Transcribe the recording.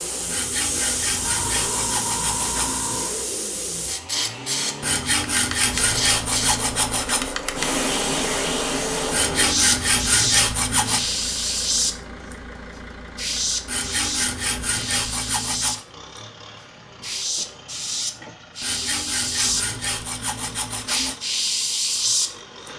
(no speech)